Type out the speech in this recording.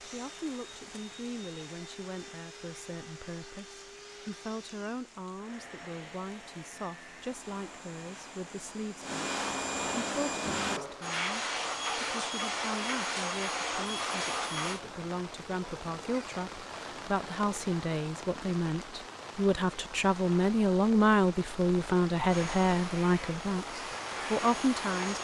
She often looked at them dreamily when she went there for a certain purpose, and felt her own arms that were white and soft, just like hers, with the sleeves up, and thought about those times, because she had found out in Walter's pronouncing dictionary that belonged to Grandpapa Giltrap about the halcyon days, what they meant. You would have to travel many a long mile before you found a head of hair the like of that. For oftentimes